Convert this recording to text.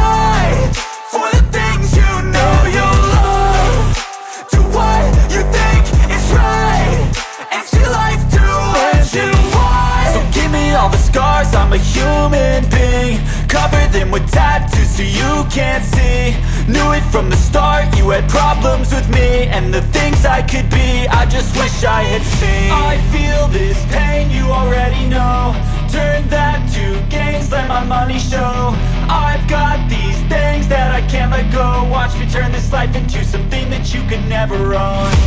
For the things you know you love, do what you think is right, and see life do what you want. So give me all the scars, I'm a human being. Cover them with tattoos so you can't see. Knew it from the start, you had problems with me, and the things I could be, I just wish I had seen. I feel this pain, you already know. Turn that to gains, let my money show. I've got these things that I can't let go. Watch me turn this life into something that you could never own.